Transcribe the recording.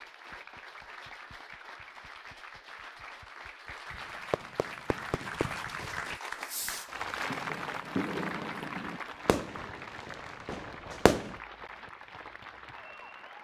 (no speech)